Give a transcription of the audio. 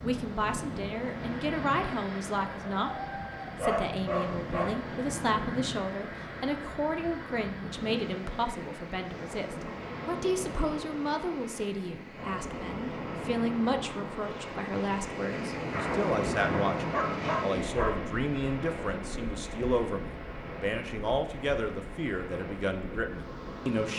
"We can buy some dinner and get a ride home as like as not," said the amiable Billy, with a slap on the shoulder and a cordial grin which made it impossible for Ben to resist. "What do you suppose your mother will say to you?" asked Ben, feeling much reproached by her last words. Still I sat watching, while a sort of dreamy indifference seemed to steal over me, banishing altogether the fear that had begun to grip me. No